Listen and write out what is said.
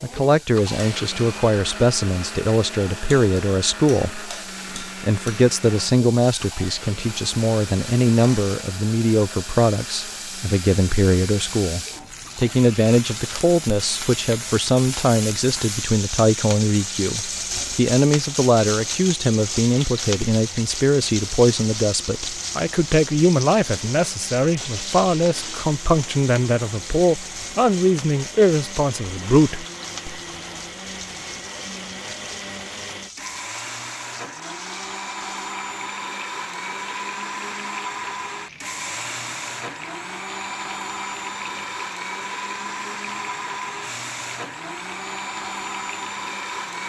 A collector is anxious to acquire specimens to illustrate a period or a school, and forgets that a single masterpiece can teach us more than any number of the mediocre products of a given period or school. Taking advantage of the coldness which had for some time existed between the Taiko and Rikyū, the enemies of the latter accused him of being implicated in a conspiracy to poison the despot. I could take a human life if necessary, with far less compunction than that of a poor, unreasoning, irresponsible brute.